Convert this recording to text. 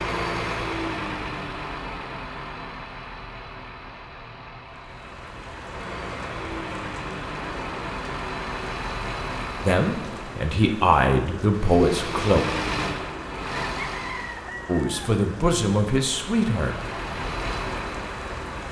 Then, and he eyed the poet's cloak. It was for the bosom of his sweetheart.